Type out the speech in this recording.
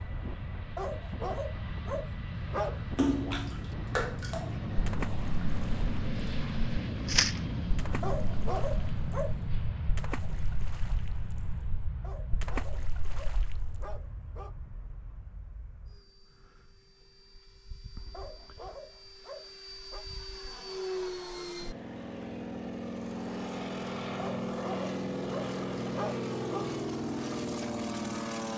(no speech)